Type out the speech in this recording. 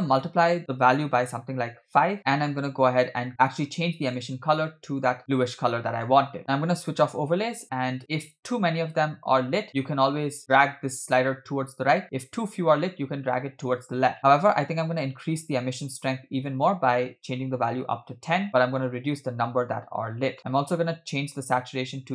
multiply the value by something like 5, and I'm going to go ahead and actually change the emission color to that bluish color that I wanted. I'm going to switch off overlays, and if too many of them are lit, you can always drag this slider towards the right. If too few are lit, you can drag it towards the left. However, I think I'm going to increase the emission strength even more by changing the value up to 10, but I'm going to reduce the number that are lit. I'm also going to change the saturation to